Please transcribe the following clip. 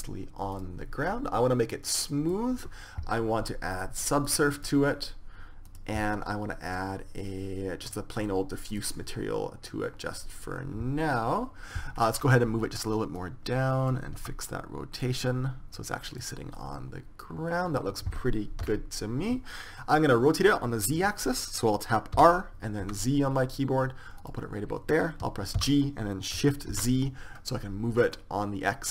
on the ground. I want to make it smooth. I want to add subsurf to it, and I want to add just a plain old diffuse material to it just for now. Let's go ahead and move it just a little bit more down and fix that rotation so it's actually sitting on the ground. That looks pretty good to me. I'm going to rotate it on the Z-axis, so I'll tap R and then Z on my keyboard. I'll put it right about there. I'll press G and then Shift Z so I can move it on the X